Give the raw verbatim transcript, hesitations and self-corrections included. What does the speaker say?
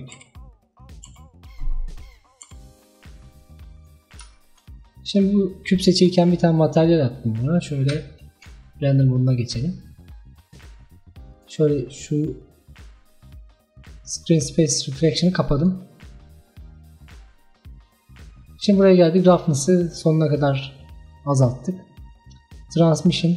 Şimdi bu küp seçilirken bir tane materyal attım buna. Şöyle render moduna geçelim. Şöyle şu Screen Space Reflection'ı kapadım. Şimdi buraya geldik. Roughness'ı sonuna kadar azalttık. Transmission